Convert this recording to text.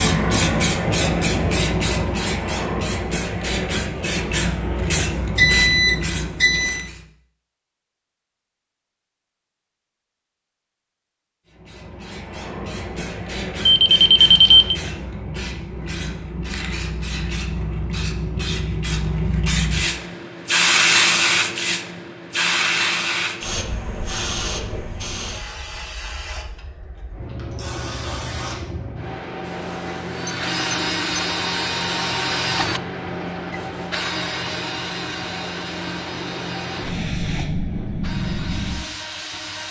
(no speech)